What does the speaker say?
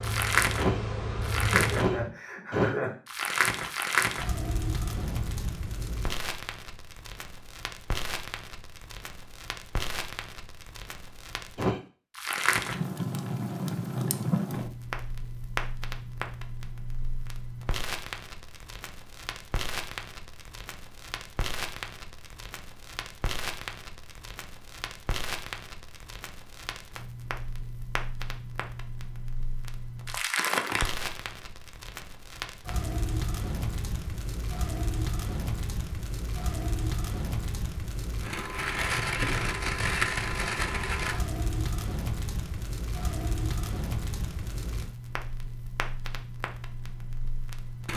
(no speech)